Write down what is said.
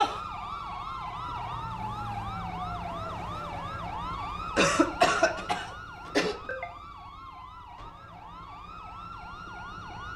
(no speech)